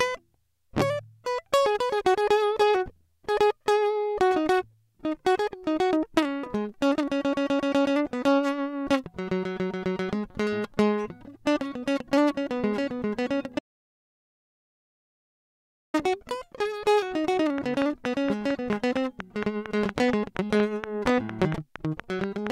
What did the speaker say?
(no speech)